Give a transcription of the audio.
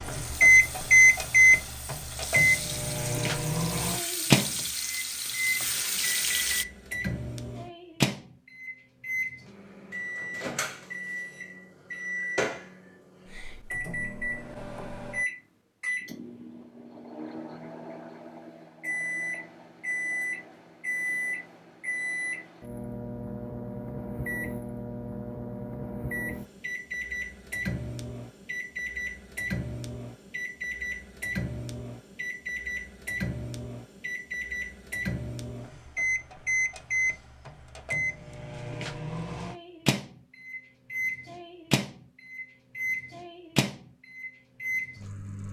(no speech)